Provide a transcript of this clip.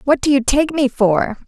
What do you take me for?